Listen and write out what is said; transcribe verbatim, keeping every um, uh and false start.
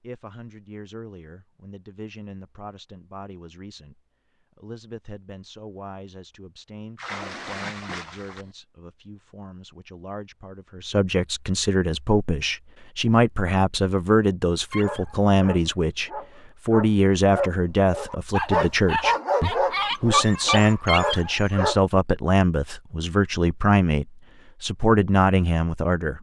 If a hundred years earlier, when the division in the Protestant body was recent, Elizabeth had been so wise as to abstain from requiring the observance of a few forms which a large part of her subjects considered as popish, she might perhaps have averted those fearful calamities which, forty years after her death, afflicted the Church, who, since Sancroft had shut himself up at Lambeth, was virtually primate, supported Nottingham with ardor.